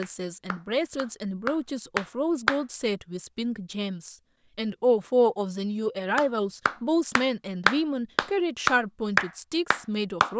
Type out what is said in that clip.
necklaces and bracelets and brooches of rose gold set with pink gems. And all 4 of the new arrivals, both men and women, carried sharp-pointed sticks made of